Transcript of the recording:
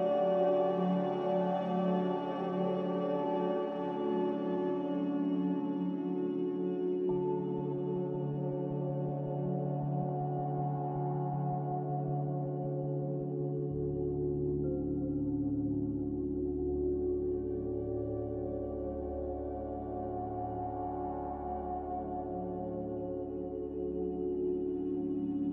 (no speech)